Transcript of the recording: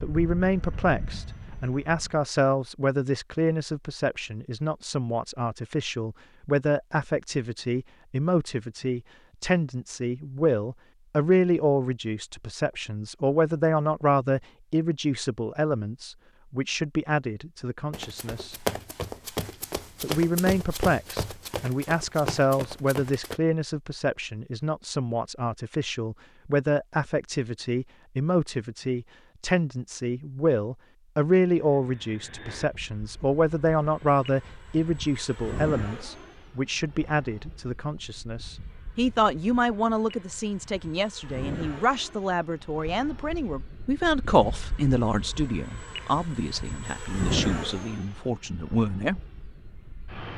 But we remain perplexed, and we ask ourselves whether this clearness of perception is not somewhat artificial, whether affectivity, emotivity, tendency, will are really all reduced to perceptions, or whether they are not rather irreducible elements which should be added to the consciousness. But we remain perplexed, and we ask ourselves whether this clearness of perception is not somewhat artificial, whether affectivity, emotivity, tendency, will are really all reduced to perceptions, or whether they are not rather irreducible elements which should be added to the consciousness. He thought you might want to look at the scenes taken yesterday, and he rushed the laboratory and the printing room. We found Koff in the large studio, obviously unhappy in the shoes of the unfortunate Werner.